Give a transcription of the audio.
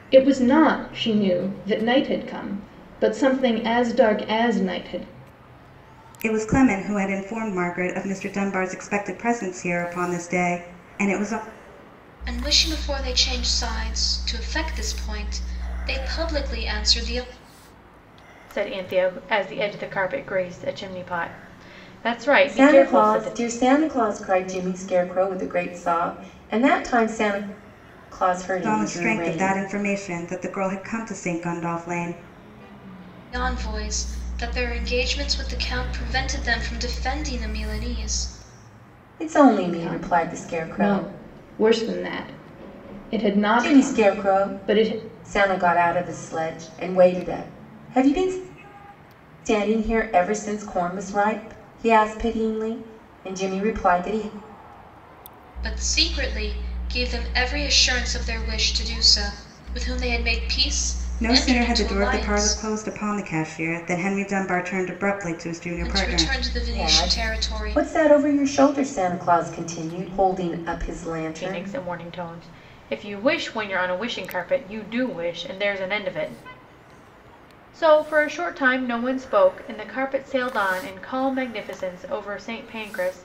It was not, she knew, that night had come, but something as dark as night had. It was Clement who had informed Margaret of Mr. Dunbar's expected presence here upon this day, and it was And wishing before they changed sides, to effect this point, they publicly answered the said Anthea, as the edge of the carpet grazed a chimney pot. That's right, be Santa careful, Claus, dear Santa Claus, cried Jimmy Scarecrow with a great sob, and that time Santa Claus heard him. On the strength of that information that the girl had come to St. Gundolph Lane. The envoys, that their engagements with the Count prevented them from defending the Milanese. It's only me, replied the Scarecrow. No, worse than that. It had not Jimmy Scarecrow, but it had... Santa got out of his sledge and waited up. Have you been standing here ever since corn was ripe? He asked pityingly, and Jimmy replied that he had. But secretly gave them every assurance of their wish to do so, with whom they had made peace. No sooner had the door of the parlor closed upon the cashier than Henry Dunbar turned abruptly to his junior partner. To return to the Venetian territory. What's that over your shoulder? Santa Claus continued, holding up his lantern. Phoenix in warning tones. If you wish when you're on a wishing carpet, you do wish, and there's an end of it. So, for a short time no one spoke, and the carpet sailed on in calm magnificence over St. Pancras,